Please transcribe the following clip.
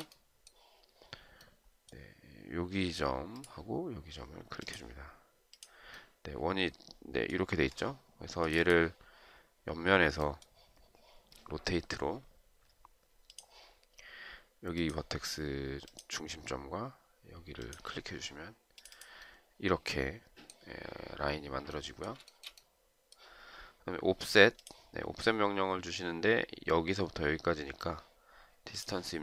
네, 여기 점하고 여기 점을 클릭해줍니다. 네, 원이 네, 이렇게 돼 있죠. 그래서 얘를 옆면에서 로테이트로 여기 버텍스 중심점과 여기를 클릭해 주시면 이렇게 라인이 만들어지고요. 그다음에 옵셋, 네, 옵셋 명령을 주시는데 여기서부터 여기까지니까 디스턴스